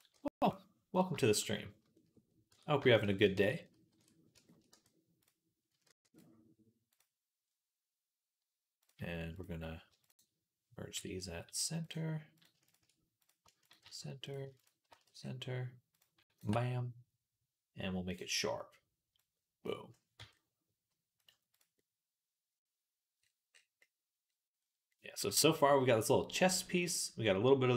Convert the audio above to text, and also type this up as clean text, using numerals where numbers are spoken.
Oh, welcome to the stream. I hope you're having a good day. And we're going to merge these at center, center, center, bam, and we'll make it sharp. Boom. Yeah, so far we got this little chest piece, we got a little bit of